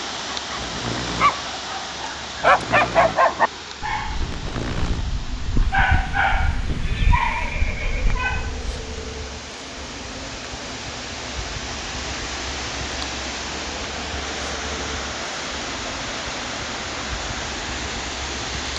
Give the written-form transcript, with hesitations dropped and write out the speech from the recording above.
(no speech)